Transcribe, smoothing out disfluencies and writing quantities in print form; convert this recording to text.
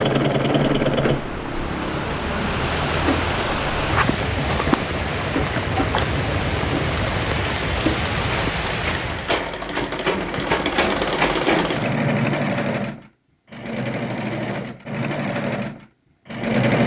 (no speech)